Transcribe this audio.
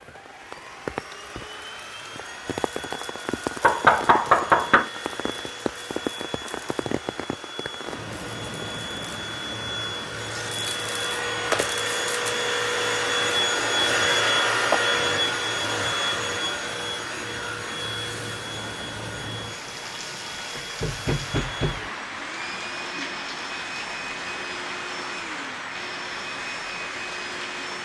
(no speech)